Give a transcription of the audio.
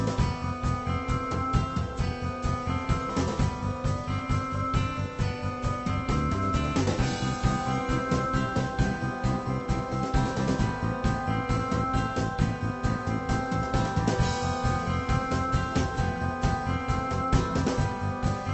(no speech)